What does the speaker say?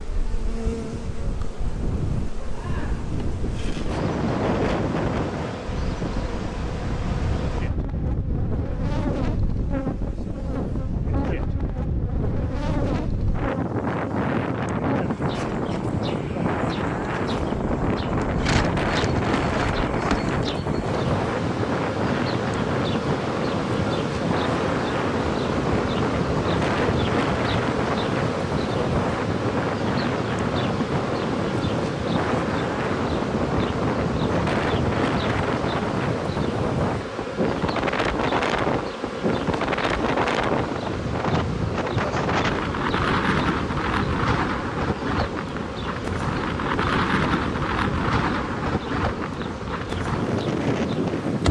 (no speech)